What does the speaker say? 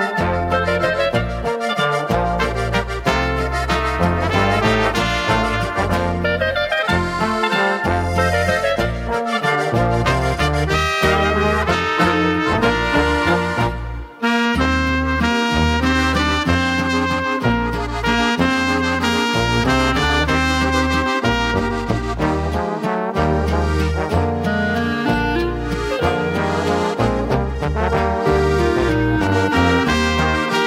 (no speech)